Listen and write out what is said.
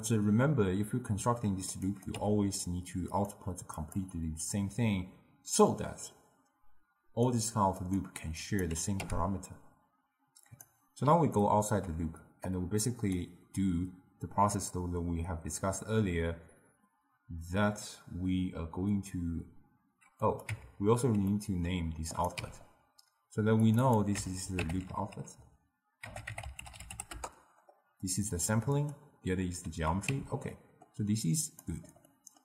So remember, if you're constructing this loop, you always need to output completely the same thing so that all this kind of loop can share the same parameter. Okay. So now we go outside the loop and we basically do the process that we have discussed earlier, that we are going to, we also need to name this output so that we know this is the loop output. This is the sampling, the other is the geometry. Okay, so this is good.